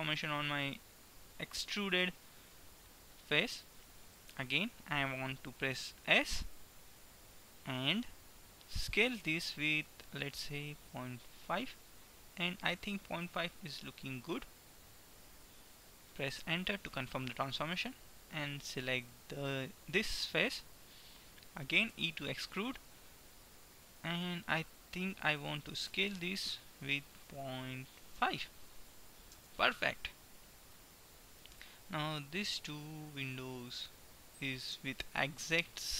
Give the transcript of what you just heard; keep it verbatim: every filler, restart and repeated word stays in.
information on my extruded face. Again I want to press S and scale this with, let's say, zero point five, and I think zero point five is looking good. Press enter to confirm the transformation and select the this face. Again E to extrude, and I think I want to scale this with zero point five. Perfect. Now these two windows is with exact